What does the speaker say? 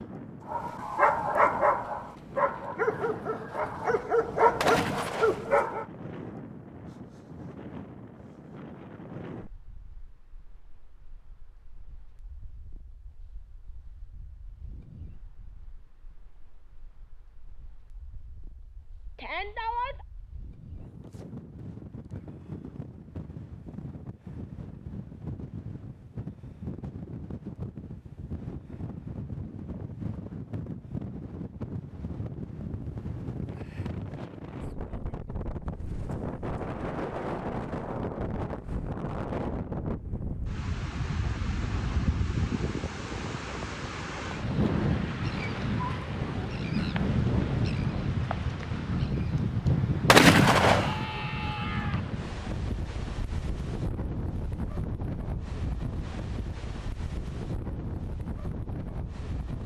(no speech)